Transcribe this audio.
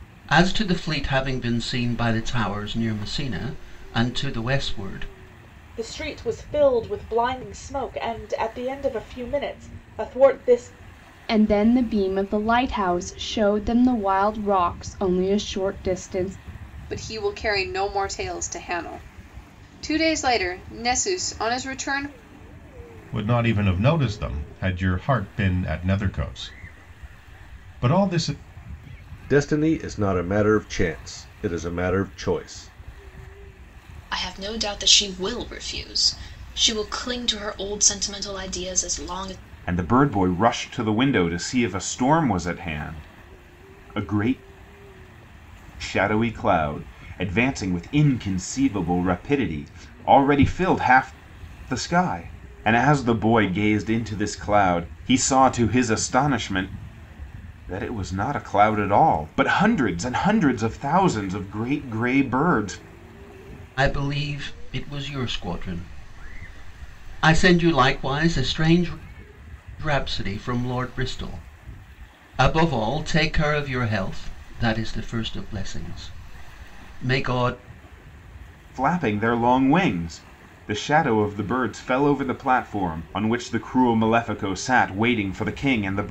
As to the fleet having been seen by the towers near Messina, and to the westward, the street was filled with blinding smoke, and at the end of a few minutes, athwart this, and then the beam of the lighthouse showed them the wild rocks only a short distance. But he will carry no more tales to Hanno. 2 days later, Nessus, on his return, would not even have noticed them had your heart been at Nethercoats. But all this... Destiny is not a matter of chance. It is a matter of choice. I have no doubt that she will refuse. She will cling to her old sentimental ideas as long as... And the bird boy rushed to the window to see if a storm was at hand. A great shadowy cloud, advancing with inconceivable rapidity, already filled half the sky. And as the boy gazed into this cloud, he saw to his astonishment that it was not a cloud at all, but hundreds and hundreds of thousands of great gray birds. I believe it was your squadron. I send you likewise a strange rhapsody from Lord Bristol. Above all, take care of your health. That is the first of blessings. May God... Flapping their long wings, the shadow of the birds fell over the platform on which the cruel Malefico sat waiting for the king and the